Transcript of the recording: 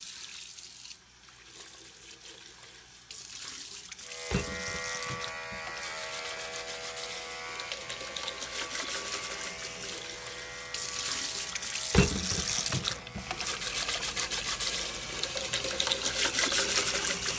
(no speech)